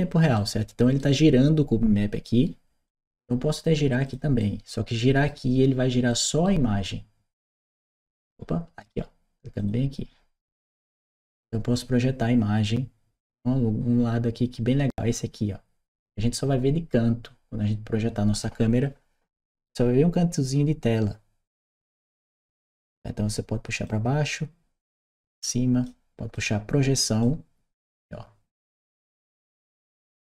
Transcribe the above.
tempo real, certo? Então ele está girando o CubeMap aqui. Eu posso até girar aqui também. Só que girar aqui, ele vai girar só a imagem. Opa, aqui ó. Clicando bem aqui. Eu posso projetar a imagem. Um lado aqui que bem legal. Esse aqui ó. A gente só vai ver de canto. Quando a gente projetar a nossa câmera, só vai ver um cantozinho de tela. Então você pode puxar para baixo, cima, pode puxar projeção. Ó.